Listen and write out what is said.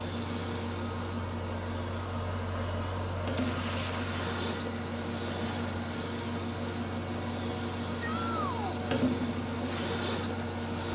(no speech)